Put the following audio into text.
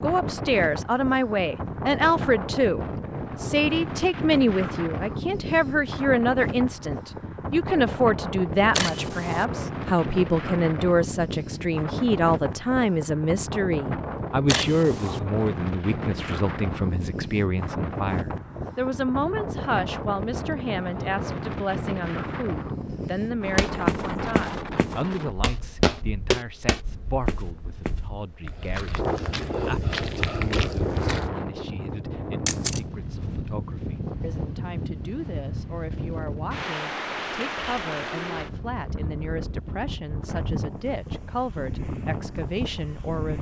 Go upstairs, out of my way. And Alfred, too. Sadie, take Minnie with you. I can't have her here another instant. You can afford to do that much, perhaps. How people can endure such extreme heat all the time is a mystery. I was sure it was more than the weakness resulting from his experience in the fire. There was a moment's hush while Mr. Hammond asked a blessing on the food. Then the merry talk went on. Under the lights, the entire set sparkled with a tawdry garishness, apt to lure those uninitiated into the secrets of photography. There isn't time to do this, or if you are walking, take cover and lie flat in the nearest depression, such as a ditch, culvert, excavation, or ravine.